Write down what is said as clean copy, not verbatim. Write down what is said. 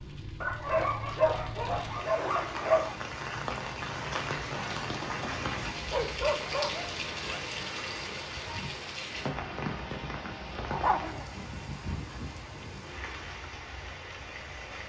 (no speech)